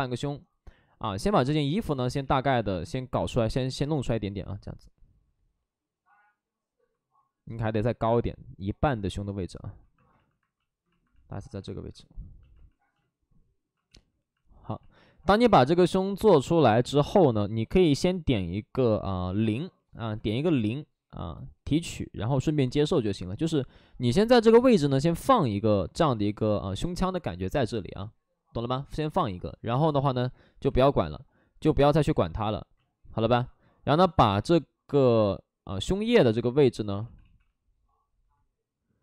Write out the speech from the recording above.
半个胸啊，先把这件衣服呢，先大概的先搞出来，先弄出来一点点啊，这样子。你还得再高一点，一半的胸的位置啊，大概是在这个位置。好，当你把这个胸做出来之后呢，你可以先点一个0啊，点一个0啊，提取，然后顺便接受就行了。就是你先在这个位置呢，先放一个这样的一个胸腔的感觉在这里啊。 懂了吗？先放一个，然后的话呢，就不要管了，就不要再去管它了，好了吧？然后呢，把这个胸叶的这个位置呢，